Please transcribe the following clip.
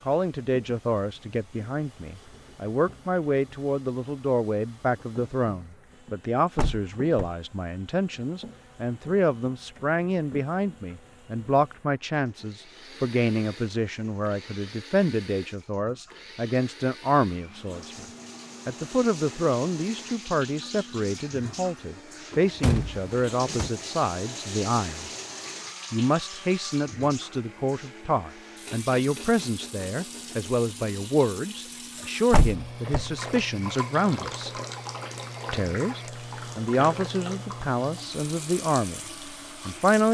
Calling to Dejah Thoris to get behind me, I worked my way toward the little doorway back of the throne, but the officers realized my intentions, and 3 of them sprang in behind me and blocked my chances for gaining a position where I could have defended Dejah Thoris against an army of swordsmen. At the foot of the throne, these 2 parties separated and halted, facing each other at opposite sides of the aisle. You must hasten at once to the court of Ptah, and by your presence there, as well as by your words, assure him that his suspicions are groundless. Teres, and the officers of the palace and of the army, and finally